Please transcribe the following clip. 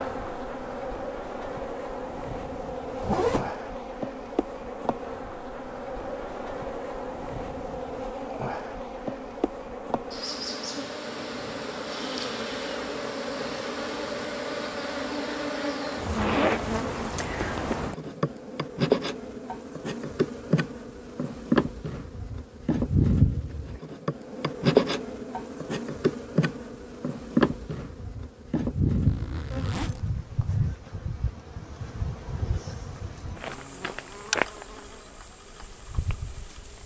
(no speech)